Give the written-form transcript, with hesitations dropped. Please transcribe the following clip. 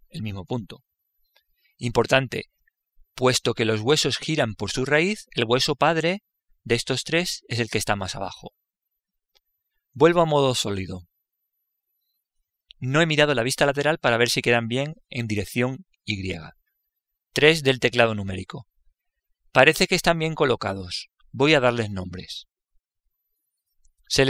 el mismo punto. Importante, puesto que los huesos giran por su raíz, el hueso padre de estos tres es el que está más abajo. Vuelvo a modo sólido. No he mirado la vista lateral para ver si quedan bien en dirección Y. 3 del teclado numérico. Parece que están bien colocados. Voy a darles nombres.